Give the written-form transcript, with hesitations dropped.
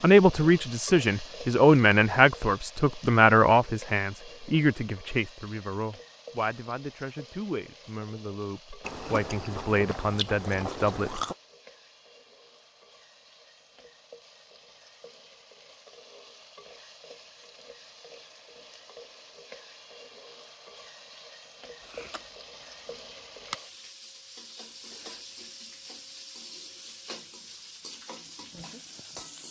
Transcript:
Unable to reach a decision, his own men and Hagthorpe's took the matter off his hands, eager to give chase to Rivarol. "Why divide the treasure 2 ways?" murmured Leloup, wiping his blade upon the dead man's doublet.